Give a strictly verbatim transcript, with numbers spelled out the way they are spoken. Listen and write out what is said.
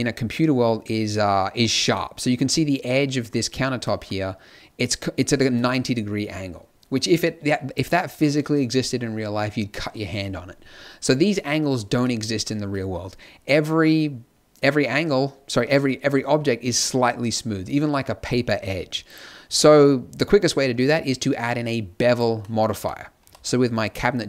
in a computer world is uh, is sharp. So you can see the edge of this countertop here. It's it's at a ninety degree angle, which if it if that physically existed in real life, you'd cut your hand on it. So these angles don't exist in the real world. Every every angle, sorry, every every object is slightly smooth, even like a paper edge. So the quickest way to do that is to add in a bevel modifier. So with my cabinet